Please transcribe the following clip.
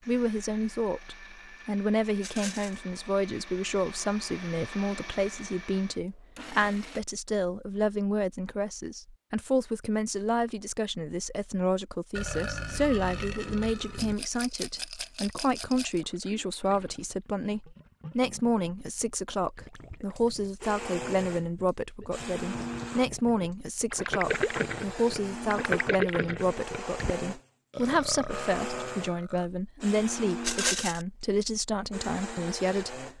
We were his only thought, and whenever he came home from his voyages we were sure of some souvenir from all the places he had been to, and, better still, of loving words and caresses. And forthwith commenced a lively discussion of this ethnological thesis, so lively that the Major became excited, and quite contrary to his usual suavity, said bluntly, "Next morning at 6 o'clock, the horses of Thalco, Glenarvan and Robert were got ready. Next morning at 6 o'clock, the horses of Thalco, Glenarvan and Robert were got ready. We'll have supper first," rejoined Glenarvan, "and then sleep, if we can, till it is starting time." And he added,